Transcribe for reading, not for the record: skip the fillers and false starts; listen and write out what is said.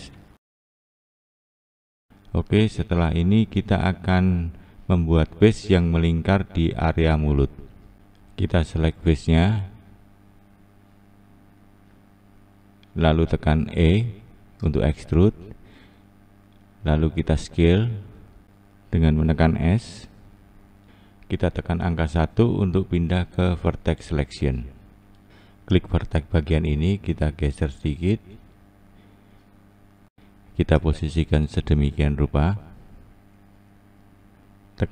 Oke, setelah ini kita akan membuat face yang melingkar di area mulut. Kita select face-nya, lalu tekan E untuk extrude, lalu kita scale dengan menekan S. Kita tekan angka 1 untuk pindah ke vertex selection. Klik vertex bagian ini, kita geser sedikit, kita posisikan sedemikian rupa.